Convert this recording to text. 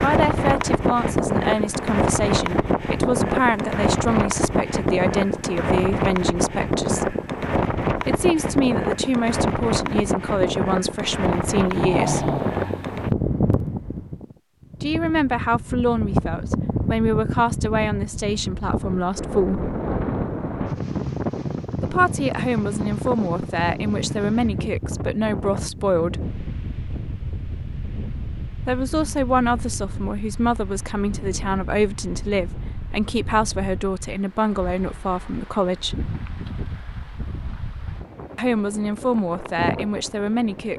By their furtive glances and earnest conversation, it was apparent that they strongly suspected the identity of the avenging spectres. It seems to me that the two most important years in college are one's freshman and senior years. Do you remember how forlorn we felt when we were cast away on the station platform last fall? The party at home was an informal affair in which there were many cooks but no broth spoiled. There was also one other sophomore whose mother was coming to the town of Overton to live and keep house for her daughter in a bungalow not far from the college. Home was an informal affair in which there were many cooks